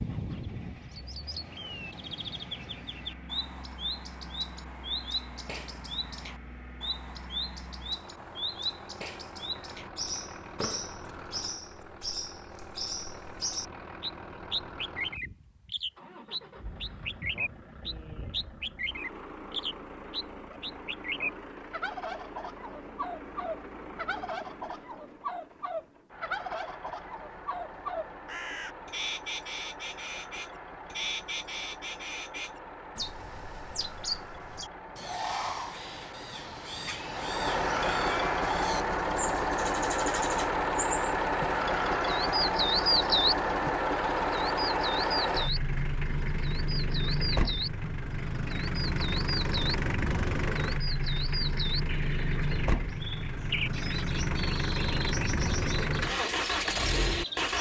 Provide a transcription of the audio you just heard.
(no speech)